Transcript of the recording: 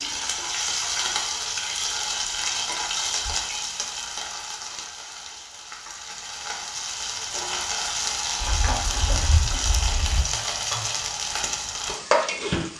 (no speech)